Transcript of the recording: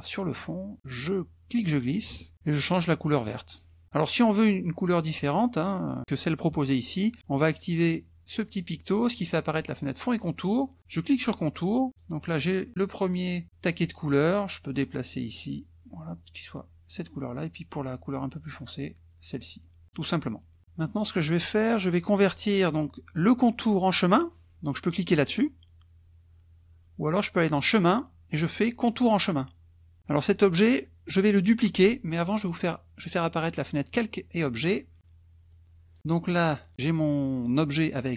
sur le fond, je clique, je glisse, et je change la couleur verte. Alors si on veut une couleur différente que celle proposée ici, on va activer ce petit picto, ce qui fait apparaître la fenêtre fond et contour. Je clique sur contour, donc là j'ai le premier taquet de couleurs, je peux déplacer ici, voilà, pour qu'il soit cette couleur-là, et puis pour la couleur un peu plus foncée, celle-ci, tout simplement. Maintenant ce que je vais faire, je vais convertir donc le contour en chemin, donc je peux cliquer là-dessus, ou alors je peux aller dans chemin, et je fais contour en chemin. Alors cet objet, je vais le dupliquer, mais avant je vais faire apparaître la fenêtre calque et objet. Donc là, j'ai mon objet avec